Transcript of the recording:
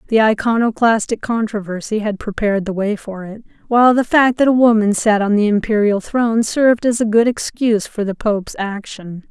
The iconoclastic controversy had prepared the way for it, while the fact that a woman sat on the imperial throne served as a good excuse for the Pope's action.